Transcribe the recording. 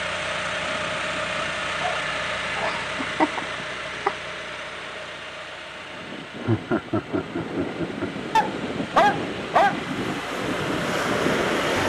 (no speech)